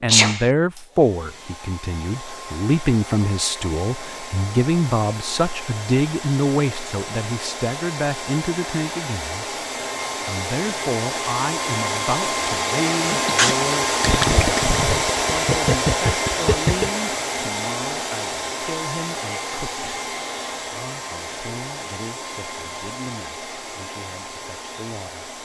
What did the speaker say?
And therefore, he continued, leaping from his stool and giving Bob such a dig in the waistcoat that he staggered back into the tank again, and therefore I am about to raise your tomorrow I will kill him and cook him. Well, I was feeling a little sick and did in the night when she had to fetch the water.